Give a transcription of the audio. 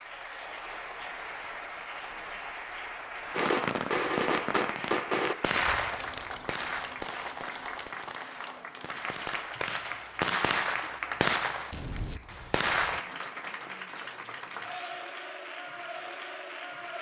(no speech)